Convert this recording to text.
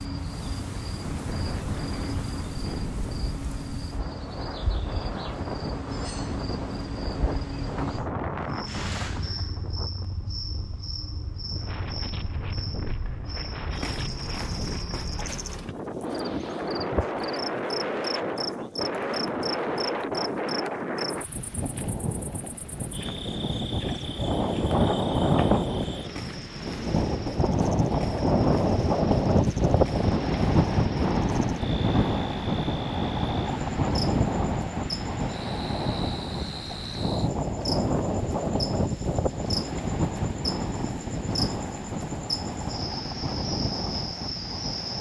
(no speech)